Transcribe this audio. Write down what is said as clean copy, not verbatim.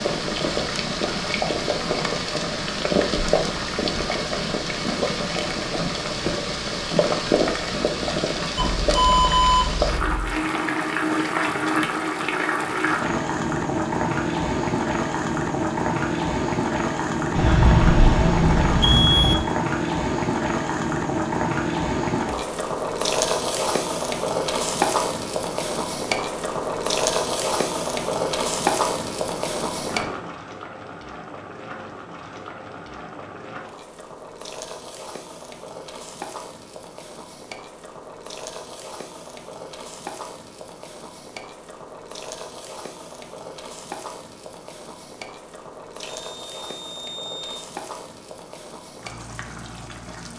(no speech)